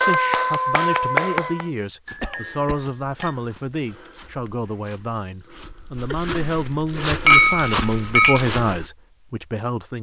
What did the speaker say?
fish hath banished many of the years, the sorrows of thy family for thee shall go the way of thine. And the man beheld Mung making the sign of Mung before his eyes, which beheld things